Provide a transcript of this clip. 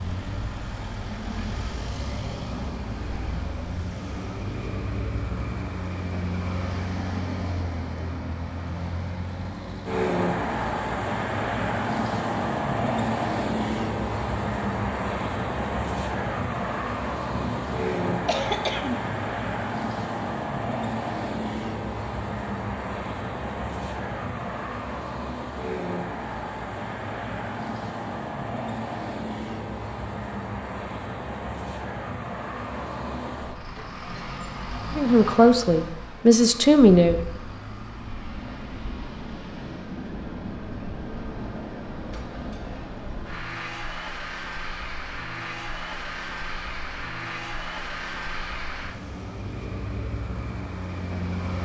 Watching him closely, Mrs. Toomey knew.